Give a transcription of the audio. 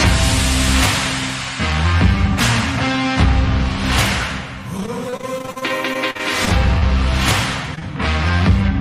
(no speech)